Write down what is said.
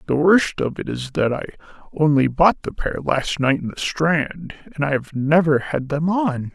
The worst of it is that I only bought the pair last night in the Strand, and I have never had them on.